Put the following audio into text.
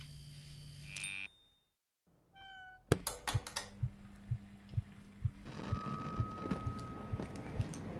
(no speech)